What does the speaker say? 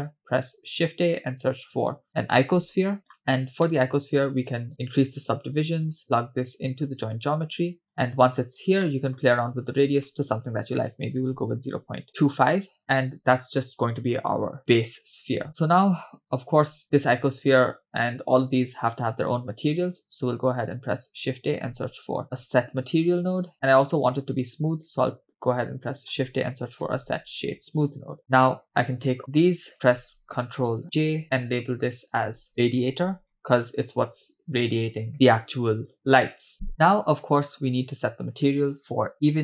press Shift-A and search for an icosphere. And for the icosphere, we can increase the subdivisions, plug this into the joint geometry. And once it's here, you can play around with the radius to something that you like. Maybe we'll go with 0.25, and that's just going to be our base sphere. So now, of course, this icosphere and all of these have to have their own materials. So we'll go ahead and press Shift-A and search for a set material node. And I also want it to be smooth, so I'll go ahead and press Shift-A and search for a set shade smooth node. Now I can take these, press Ctrl-J and label this as radiator, because it's what's radiating the actual lights. Now, of course, we need to set the material for even